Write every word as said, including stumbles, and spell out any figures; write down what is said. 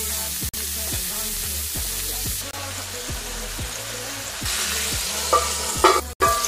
(no speech)